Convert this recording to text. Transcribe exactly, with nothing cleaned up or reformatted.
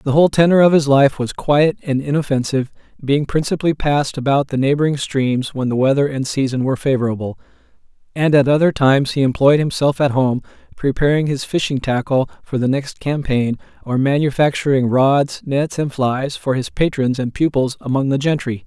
The whole tenor of his life was quiet and inoffensive, being principally passed about the neighboring streams when the weather and season were favorable, and at other times he employed himself at home, preparing his fishing tackle for the next campaign, or manufacturing rods, nets, and flies for his patrons and pupils among the gentry.